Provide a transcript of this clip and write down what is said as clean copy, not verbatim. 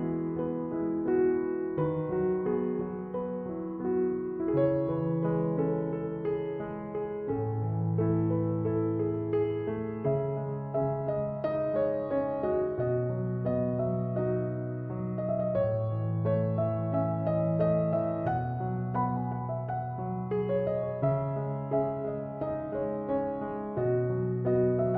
(no speech)